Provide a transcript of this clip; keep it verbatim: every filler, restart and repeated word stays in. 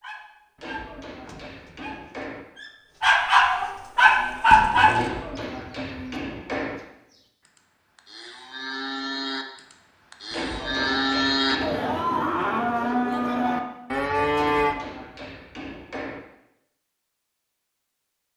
(no speech)